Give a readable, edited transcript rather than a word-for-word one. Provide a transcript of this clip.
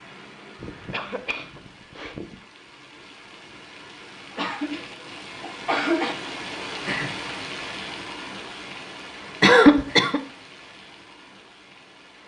(no speech)